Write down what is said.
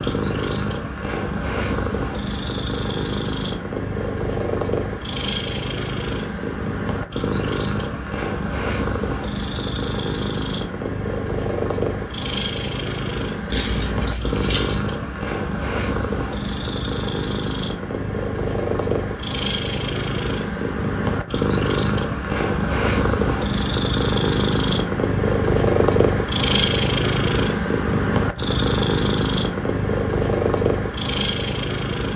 (no speech)